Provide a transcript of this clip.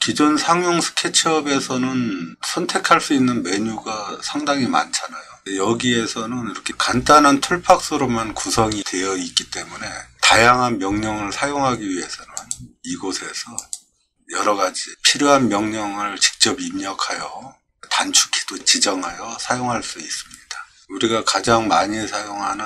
기존 상용 스케치업에서는 선택할 수 있는 메뉴가 상당히 많잖아요. 여기에서는 이렇게 간단한 툴박스로만 구성이 되어 있기 때문에 다양한 명령을 사용하기 위해서는 이곳에서 여러 가지 필요한 명령을 직접 입력하여 단축키도 지정하여 사용할 수 있습니다. 우리가 가장 많이 사용하는